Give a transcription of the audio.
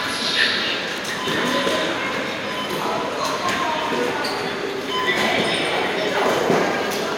(no speech)